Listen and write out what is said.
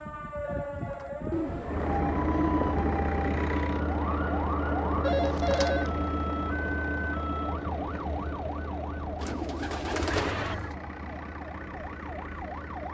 (no speech)